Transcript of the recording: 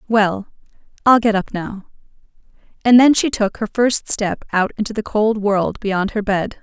Well, I'll get up now." And then she took her first step out into the cold world beyond her bed.